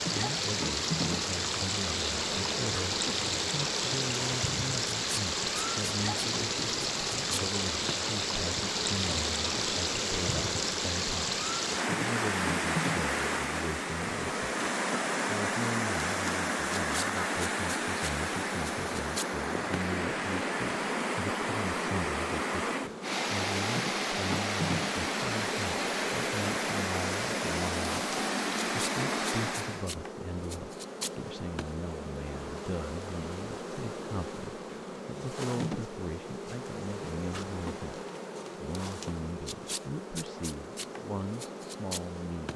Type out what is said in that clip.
One small meal